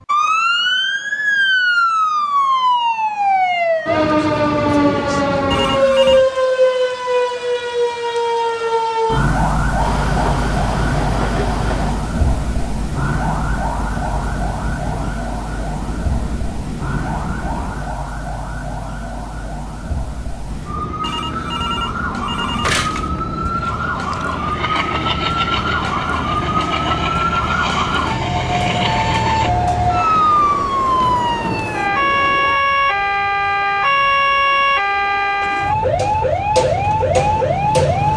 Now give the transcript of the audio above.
(no speech)